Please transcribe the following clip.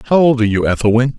How old are you, Ethelwyn?